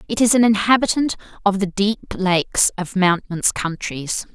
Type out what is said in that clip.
It is an inhabitant of the deep lakes of mountainous countries.